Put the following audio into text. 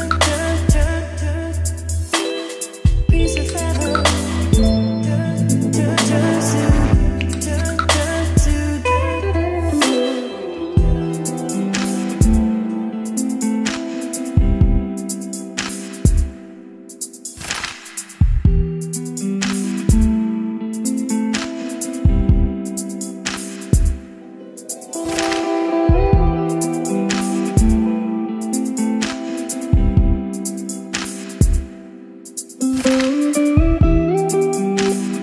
(no speech)